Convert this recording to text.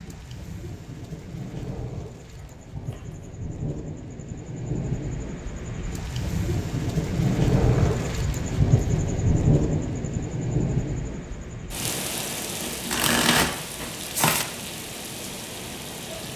(no speech)